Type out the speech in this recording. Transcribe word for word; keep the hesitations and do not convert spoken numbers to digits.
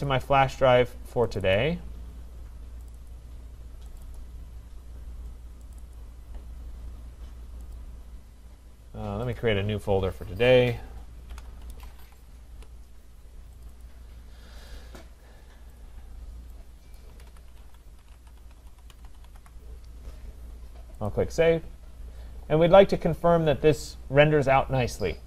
to my flash drive for today. Uh, let me create a new folder for today. I'll click Save. And we'd like to confirm that this renders out nicely.